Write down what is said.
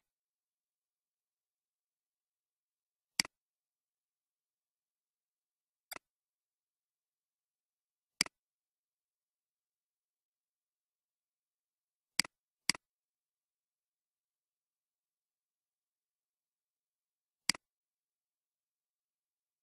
(no speech)